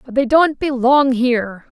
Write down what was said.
But they don't belong here.